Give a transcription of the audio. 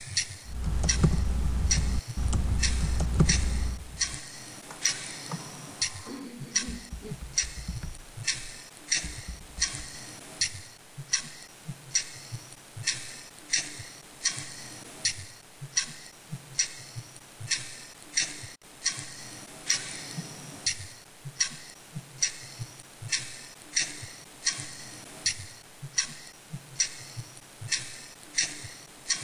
(no speech)